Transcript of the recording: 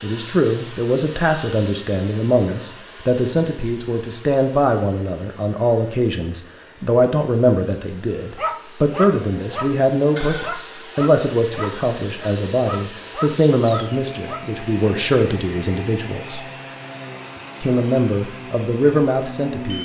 It is true, there was a tacit understanding among us that the centipedes were to stand by one another on all occasions, though I don't remember that they did. But further than this, we had no purpose, unless it was to accomplish as a body the same amount of mischief which we were sure to do as individuals. Came a member of the Rivermouth Centipede